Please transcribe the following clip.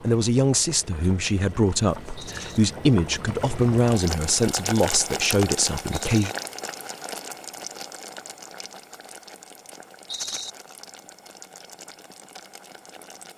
and there was a young sister whom she had brought up, whose image could often rouse in her a sense of loss that showed itself in occasion.